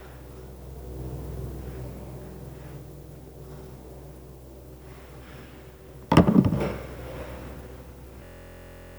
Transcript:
(no speech)